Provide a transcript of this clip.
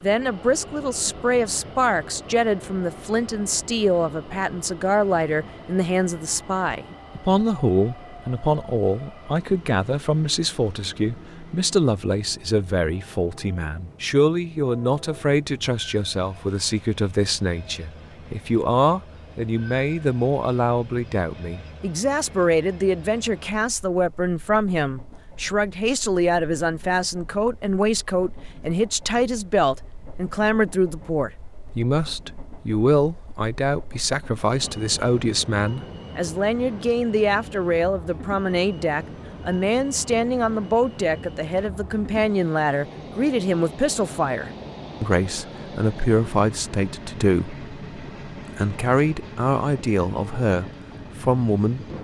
Then a brisk little spray of sparks jetted from the flint and steel of a patent cigar lighter in the hands of the spy. Upon the whole, and upon all I could gather from Mrs. Fortescue, Mr. Lovelace is a very faulty man. Surely you are not afraid to trust yourself with a secret of this nature. If you are, then you may the more allowably doubt me. Exasperated, the adventurer cast the weapon from him, shrugged hastily out of his unfastened coat and waistcoat, and hitched tight his belt, and clambered through the port. You will, I doubt, be sacrificed to this odious man. As Lanyard gained the after rail of the promenade deck, a man standing on the boat deck at the head of the companion ladder greeted him with pistol fire. Grace and a purified state to do, and carried our ideal of her from woman